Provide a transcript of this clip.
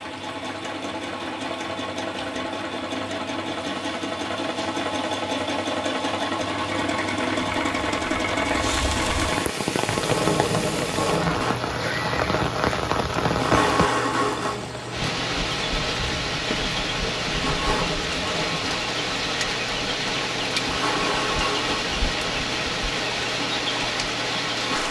(no speech)